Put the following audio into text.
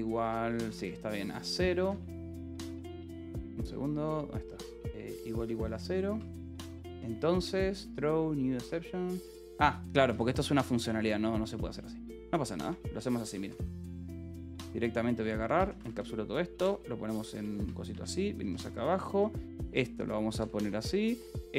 igual, sí, está bien, a 0. Un segundo, ahí está. Igual a 0. Entonces, throw new exception. Ah, claro, porque esto es una funcionalidad, no se puede hacer así. No pasa nada, lo hacemos así, miren. Directamente voy a agarrar, encapsulo todo esto, lo ponemos en un cosito así, venimos acá abajo. Esto lo vamos a poner así.